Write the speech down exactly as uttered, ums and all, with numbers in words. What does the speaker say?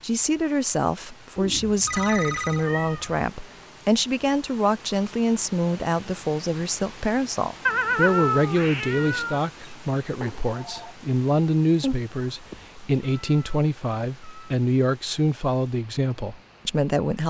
She seated herself, for she was tired from her long tramp, and she began to rock gently and smooth out the folds of her silk parasol. There were regular daily stock market reports in London newspapers in eighteen twenty-five, and New York soon followed the example. That would help